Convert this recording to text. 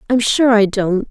I'm sure I don't.